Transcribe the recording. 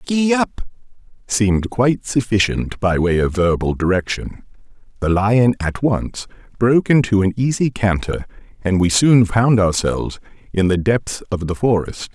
Gee up!" seemed quite sufficient by way of verbal direction. The lion at once broke into an easy canter, and we soon found ourselves in the depths of the forest.